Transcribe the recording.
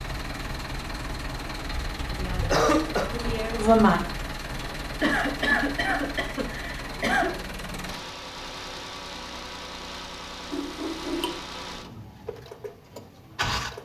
Vamos.